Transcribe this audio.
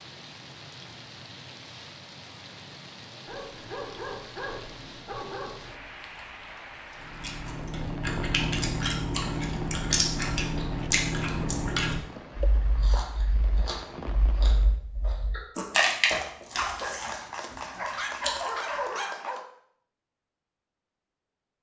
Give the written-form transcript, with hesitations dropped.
(no speech)